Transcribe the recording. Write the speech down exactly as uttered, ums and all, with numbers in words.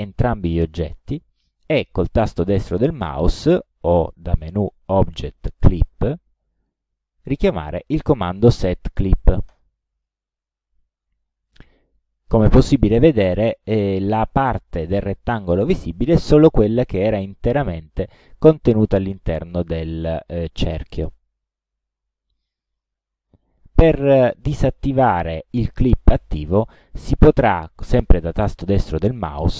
entrambi gli oggetti e col tasto destro del mouse o da menu Object Clip richiamare il comando setClip. Come è possibile vedere, eh, la parte del rettangolo visibile è solo quella che era interamente contenuta all'interno del eh, cerchio. Per eh, disattivare il clip attivo si potrà, sempre da tasto destro del mouse,